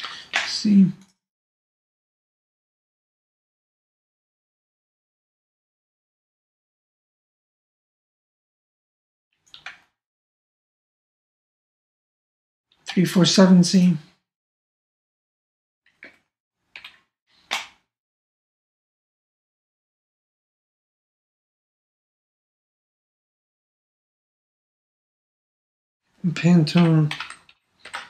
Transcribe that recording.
Let's see. C. Pantone